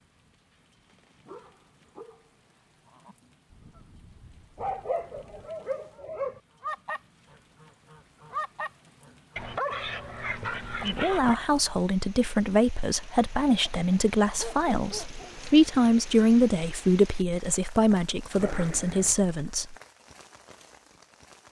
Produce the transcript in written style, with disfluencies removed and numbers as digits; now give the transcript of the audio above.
All our household into different vapours had banished them into glass phials. 3 times during the day food appeared as if by magic for the prince and his servants.